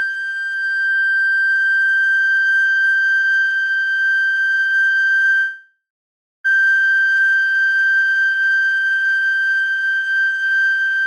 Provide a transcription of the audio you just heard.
(no speech)